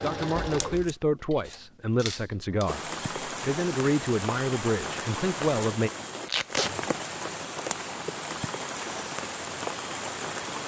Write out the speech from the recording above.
Dr. Martineau cleared his throat twice and lit a second cigar. They then agreed to admire the bridge and think well of making